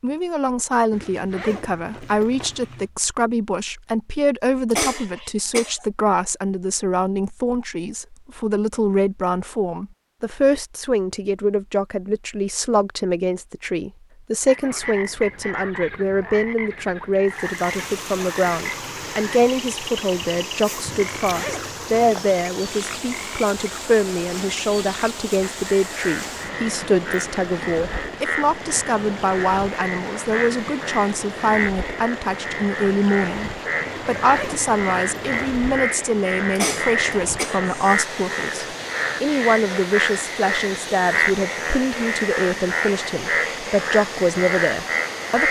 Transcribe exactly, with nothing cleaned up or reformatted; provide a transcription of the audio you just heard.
Moving along silently under good cover, I reached a thick, scrubby bush and peered over the top of it to search the grass under the surrounding thorn trees for the little red-brown form. The first swing to get rid of Jock had literally slogged him against the tree. The second swing swept him under it, where a bend in the trunk raised it about a foot from the ground, and gaining his foothold there, Jock stood fast. There, there, with his feet planted firmly and his shoulder hugged against the dead tree, he stood this tug-of-war. If not discovered by wild animals, there was a good chance of finding it untouched in the early morning. But after sunrise, every minute's delay meant fresh risk from the arse portals. Any one of the vicious, flashing stabs would have pinned him to the earth and finished him, but Jock was never there.